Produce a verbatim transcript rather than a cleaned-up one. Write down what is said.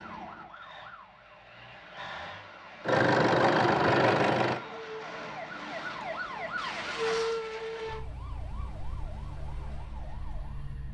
(no speech)